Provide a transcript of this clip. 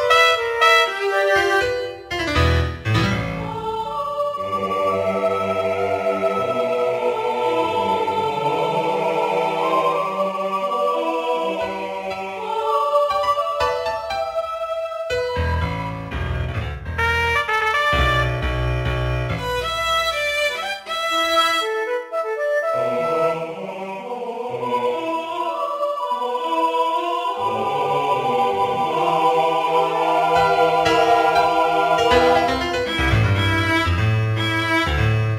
(no speech)